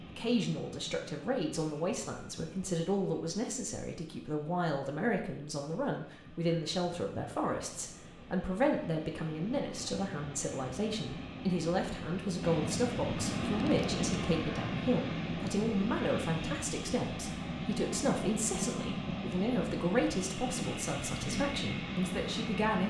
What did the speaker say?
Occasional destructive raids on the wastelands were considered all that was necessary to keep the wild Americans on the run within the shelter of their forests, and prevent their becoming a menace to the Han civilization. In his left hand was a gold snuff-box, from which, as he capered down the hill, cutting all manner of fantastic steps, he took snuff incessantly, with an air of the greatest possible self-satisfaction, and that she began